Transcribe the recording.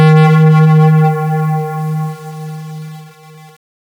(no speech)